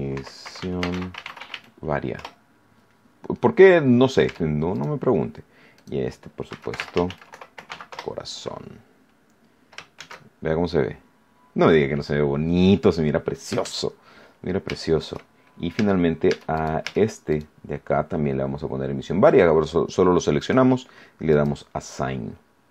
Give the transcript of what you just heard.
Definición variada. ¿Por qué? No sé, no me pregunte. Y por supuesto, corazón. Vea cómo se ve. No me diga que no se ve bonito, se mira precioso. Mira precioso. Y finalmente a de acá también le vamos a poner emisión variada. Ahora solo lo seleccionamos y le damos Assign.